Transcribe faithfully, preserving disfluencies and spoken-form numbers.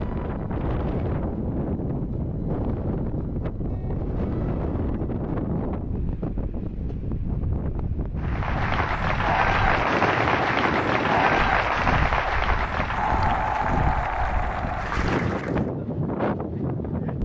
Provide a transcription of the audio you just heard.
(no speech)